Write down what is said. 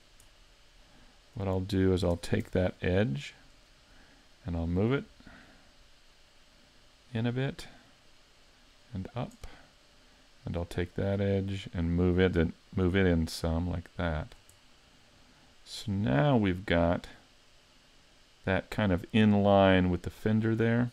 what I'll do is I'll take that edge and I'll move it in a bit and up, and I'll take that edge and move it in some like that. So now we've got that kind of in line with the fender there.